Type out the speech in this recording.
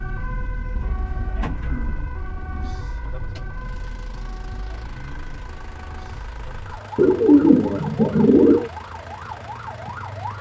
(no speech)